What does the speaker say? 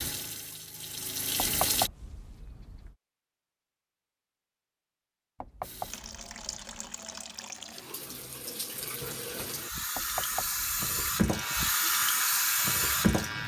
(no speech)